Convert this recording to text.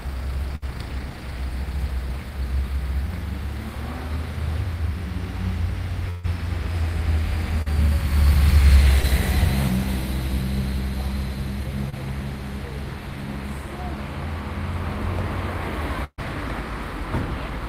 (no speech)